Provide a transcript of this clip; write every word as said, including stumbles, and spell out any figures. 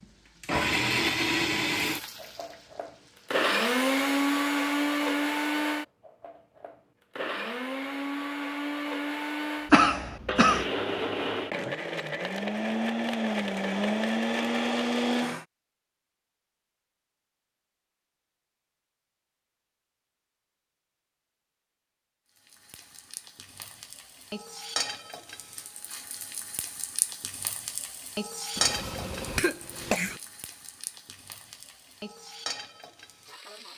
It's